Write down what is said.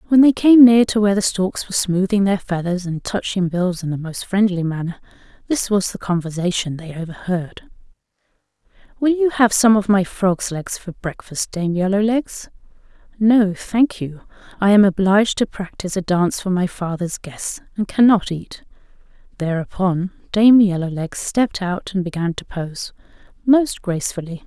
When they came near to where the storks were smoothing their feathers and touching bills in the most friendly manner, this was the conversation they overheard. "Will you have some of my frog's legs for breakfast, Dame Yellowlegs?" "No, thank you. I am obliged to practice a dance for my father's guests, and cannot eat." Thereupon Dame Yellowlegs stepped out and began to pose, most gracefully.